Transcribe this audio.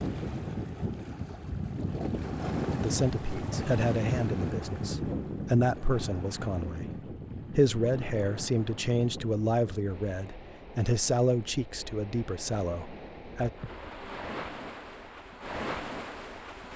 The Centipedes had had a hand in the business, and that person was Conway. His red hair seemed to change to a livelier red, and his sallow cheeks to a deeper sallow.